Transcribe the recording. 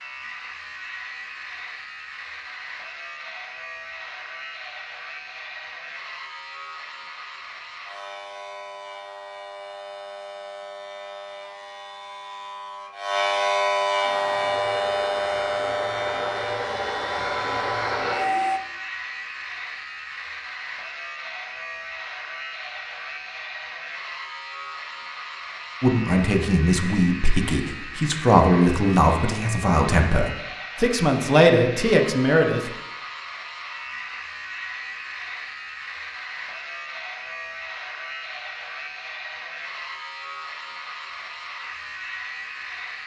Wouldn't mind taking in this wee piggy. He's rather a little love, but he has a vile temper. 6 months later, T.X. Meredith.